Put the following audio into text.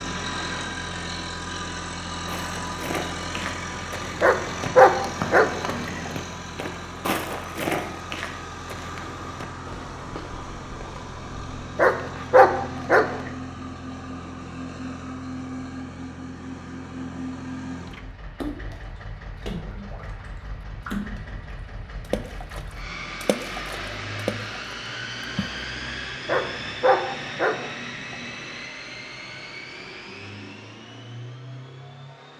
(no speech)